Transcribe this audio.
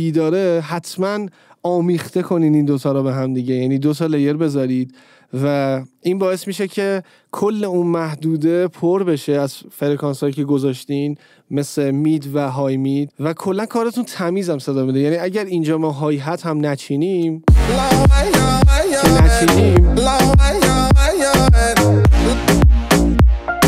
داره حتما آمیخته کنین این دوتا رو به هم دیگه، یعنی 2 تا لیر بذارید و این باعث میشه که کل اون محدوده پر بشه از فرکانس هایی که گذاشتین مثل مید و های مید و کلا کارتون تمیز هم صدا میده. یعنی اگر اینجا ما های هت هم نچینیم